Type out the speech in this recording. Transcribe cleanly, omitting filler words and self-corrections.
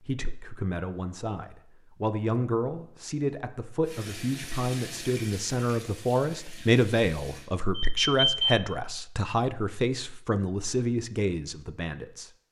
He took Cucumetto one side, while the young girl, seated at the foot of a huge pine that stood in the center of the forest, made a veil of her picturesque headdress to hide her face from the lascivious gaze of the bandits.